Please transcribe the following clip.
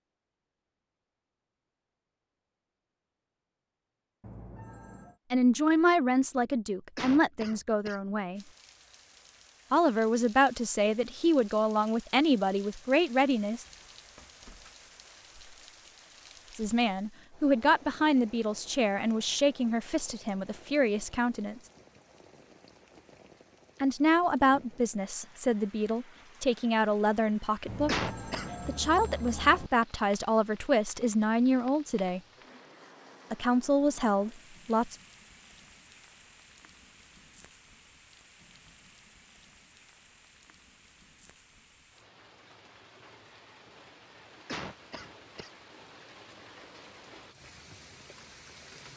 and enjoy my rents like a duke and let things go their own way." Oliver was about to say that he would go along with anybody with great readiness. Mrs. Mann, who had got behind the beetle's chair and was shaking her fist at him with a furious countenance. "And now about business," said the beetle, taking out a leathern pocketbook. "The child that was half-baptized Oliver Twist is 9-year-old today. A council was held, lots